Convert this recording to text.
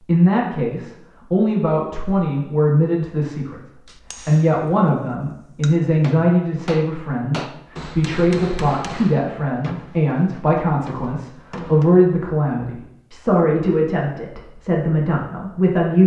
In that case, only about 20 were admitted to the secret, and yet one of them, in his anxiety to save a friend, betrayed the plot to that friend and, by consequence, averted the calamity. "Sorry to attempt it," said the Madonna, with unusual